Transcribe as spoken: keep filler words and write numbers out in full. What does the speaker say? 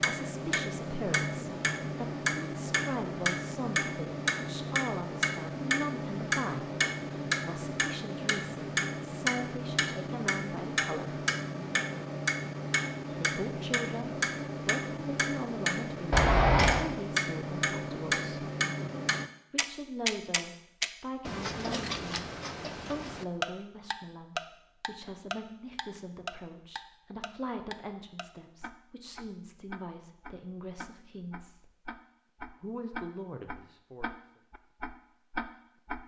suspicious appearance, that indescribable something which all understand none can define, was sufficient reason that Selby should take a man by the collar. They bought children, both living on the Roman Tomb, and they sold them afterwards. Richard Lowther, Viscount Lansing, owns Lowther in Westmoreland, which has a magnificent approach and a flight of entrance steps which seems to invite the ingress of kings. Who is the lord of these forts?